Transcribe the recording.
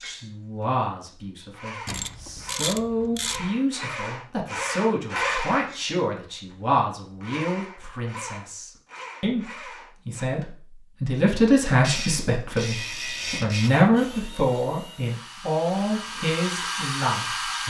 She was beautiful. So beautiful that the soldier was quite sure that she was a real princess. He said, and he lifted his hat respectfully, for never before in all his life